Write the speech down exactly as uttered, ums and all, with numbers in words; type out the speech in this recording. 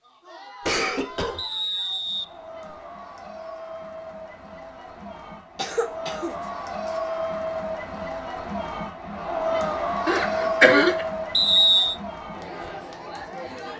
(no speech)